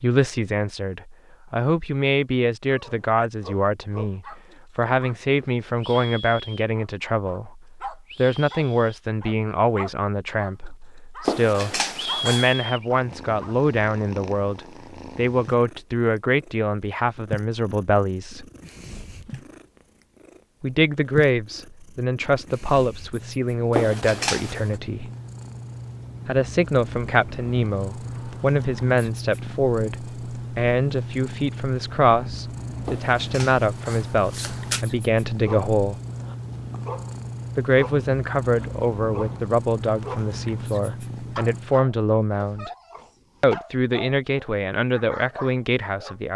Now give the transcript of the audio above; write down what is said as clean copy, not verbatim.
Ulysses answered, "I hope you may be as dear to the gods as you are to me, for having saved me from going about and getting into trouble. There's nothing worse than being always on the tramp. Still, when men have once got low down in the world, they will go through a great deal on behalf of their miserable bellies. We dig the graves, then entrust the polyps with sealing away our dead for eternity." At a signal from Captain Nemo, one of his men stepped forward, and, a few feet from his cross, detached a mattock from his belt and began to dig a hole. The grave was then covered over with the rubble dug from the seafloor, and it formed a low mound. Out through the inner gateway and under the echoing gatehouse of the